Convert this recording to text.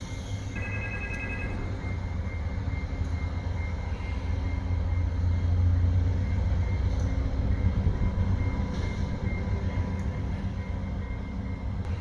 (no speech)